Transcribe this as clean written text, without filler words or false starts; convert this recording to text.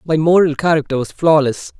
My moral character was flawless.